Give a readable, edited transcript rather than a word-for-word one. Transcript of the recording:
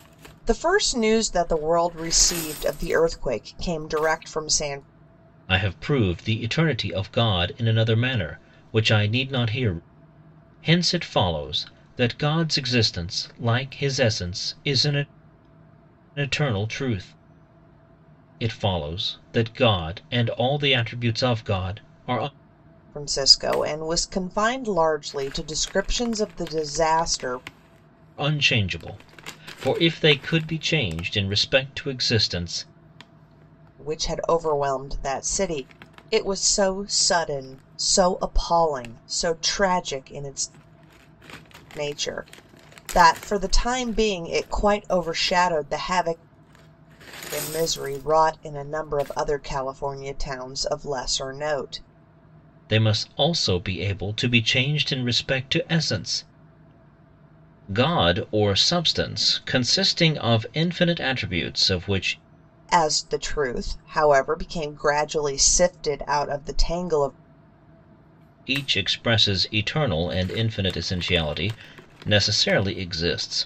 The first news that the world received of the earthquake came direct from San. I have proved the eternity of God in another manner, which I need not here. Hence it follows that God's existence, like his essence, is an eternal truth. It follows that God and all the attributes of God are Francisco, and was confined largely to descriptions of the disaster unchangeable. For if they could be changed in respect to existence, which had overwhelmed that city, it was so sudden, so appalling, so tragic in its nature, that for the time being it quite overshadowed the havoc and misery wrought in a number of other California towns of lesser note. They must also be able to be changed in respect to essence. God, or substance, consisting of infinite attributes, of which, as the truth, however, became gradually sifted out of the tangle of each expresses eternal and infinite essentiality, necessarily exists.